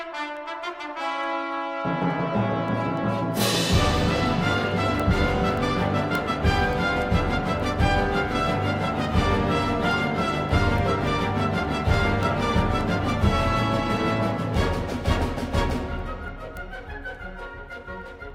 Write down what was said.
(no speech)